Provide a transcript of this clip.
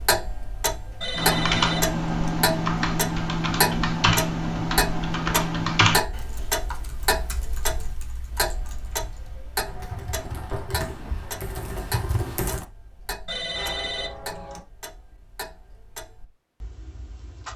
(no speech)